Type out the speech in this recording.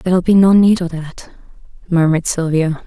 There'll be no need of that, murmured Sylvia.